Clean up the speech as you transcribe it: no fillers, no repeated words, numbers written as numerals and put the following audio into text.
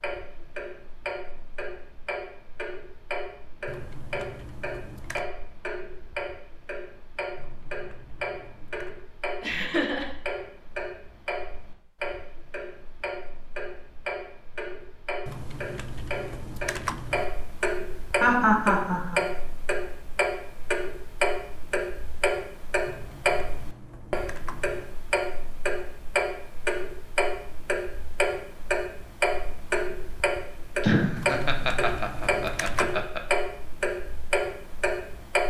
(no speech)